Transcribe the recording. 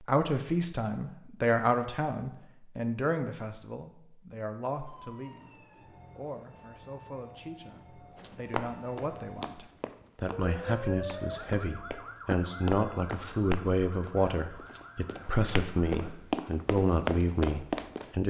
Out of feast time, they are out of town, and during the festival, they are loth to leave, or are so full of chicha, they do not know what they want. That my happiness is heavy, and not like a fluid wave of water. It presseth me, and will not leave me, and